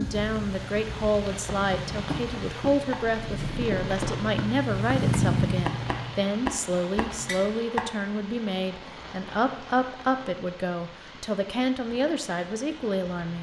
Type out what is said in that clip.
Down the great hall would slide till Katy would hold her breath with fear lest it might never right itself again. Then, slowly, slowly, the turn would be made, and up, up, up it would go, till the cant on the other side was equally alarming.